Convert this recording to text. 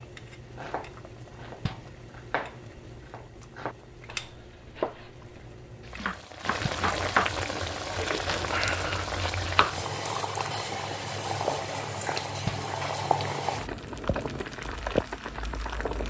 (no speech)